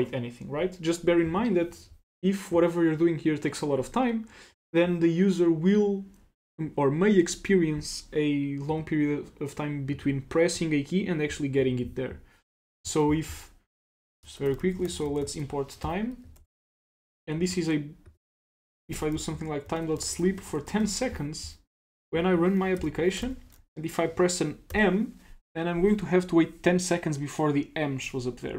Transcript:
anything, right? Just bear in mind that if whatever you're doing here takes a lot of time, then the user will or may experience a long period of time between pressing a key and actually getting it there. So if, just very quickly, so let's import time, and this is if I do something like time.sleep for 10 seconds, when I run my application, and if I press an M, then I'm going to have to wait 10 seconds before the M shows up there.